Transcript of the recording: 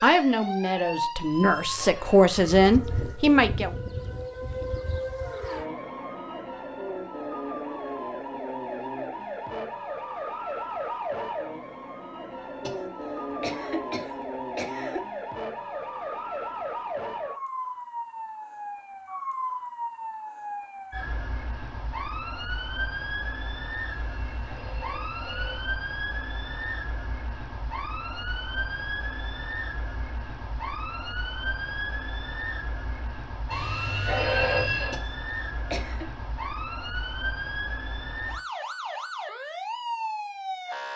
I have no meadows to nurse sick horses in. He might get...